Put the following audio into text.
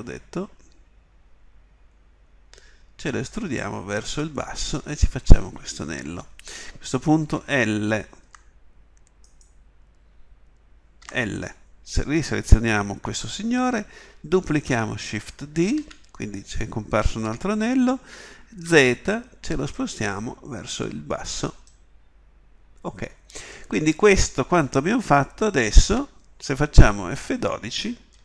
detto, ce lo estrudiamo verso il basso e ci facciamo questo anello. A questo punto L, riselezioniamo questo signore, duplichiamo Shift D, quindi c'è comparso un altro anello, Z ce lo spostiamo verso il basso. Ok, quindi questo quanto abbiamo fatto. Adesso se facciamo F12